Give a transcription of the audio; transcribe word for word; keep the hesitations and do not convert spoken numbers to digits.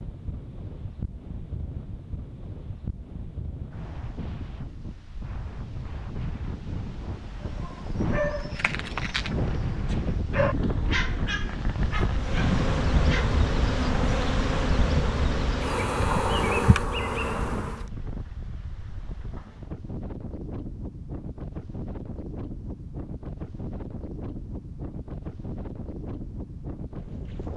(no speech)